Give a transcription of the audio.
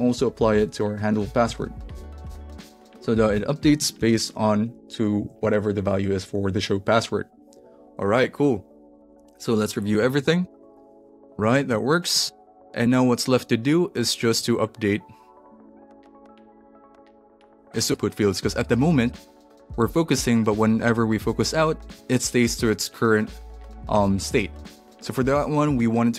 Also apply it to our handle password, so that it updates based on to whatever the value is for the show password. Alright, cool. So let's review everything. Right, that works. And now what's left to do is just to update input fields, because at the moment we're focusing, but whenever we focus out, it stays to its current state. So for that one, we wanted